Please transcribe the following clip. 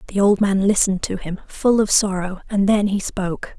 The old man listened to him, full of sorrow, and then he spoke.